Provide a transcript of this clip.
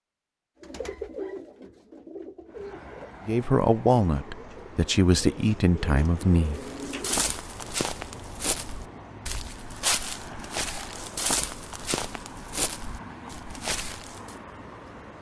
Gave her a walnut that she was to eat in time of need.